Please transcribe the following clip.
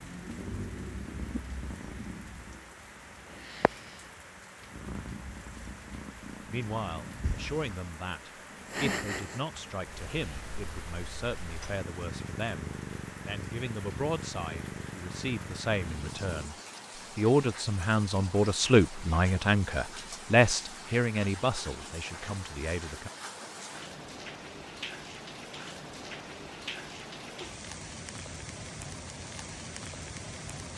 Meanwhile, assuring them that, if they did not strike to him, it would most certainly fare the worse for them, then giving them a broadside, he received the same in return. He ordered some hands on board a sloop lying at anchor, lest, hearing any bustle, they should come to the aid of the company.